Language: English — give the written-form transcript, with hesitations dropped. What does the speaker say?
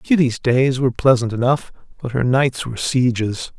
Kitty's days were pleasant enough, but her nights were sieges.